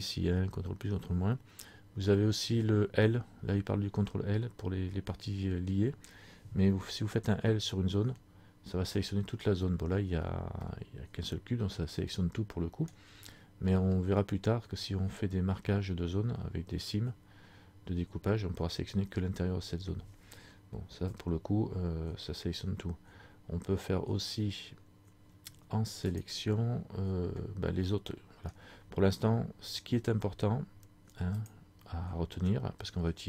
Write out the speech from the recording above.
ici L, CTRL plus, CTRL moins. Vous avez aussi le L, là il parle du CTRL L pour les parties liées, mais si vous faites un L sur une zone, ça va sélectionner toute la zone. Bon là il n'y a qu'un seul cube, donc ça sélectionne tout pour le coup, mais on verra plus tard que si on fait des marquages de zone avec des cimes de découpage, on pourra sélectionner que l'intérieur de cette zone. Bon ça pour le coup, ça sélectionne tout. On peut faire aussi en sélection les autres. Voilà. Pour l'instant, ce qui est important, à retenir, parce qu'on va utiliser